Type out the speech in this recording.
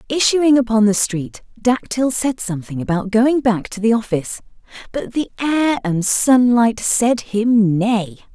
Issuing upon the street, Dactyl said something about going back to the office, but the air and sunlight said him nay.